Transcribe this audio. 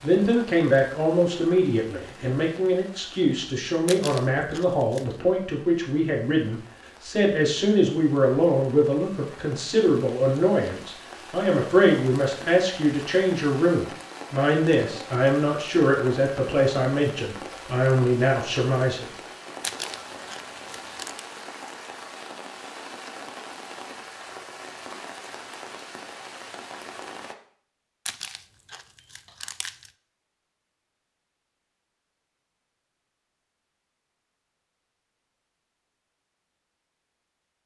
Lyndon came back almost immediately, and making an excuse to show me on a map in the hall the point to which we had ridden, said as soon as we were alone with a look of considerable annoyance, "I am afraid we must ask you to change your room. Mind this, I am not sure it was at the place I mentioned. I only now surmise it."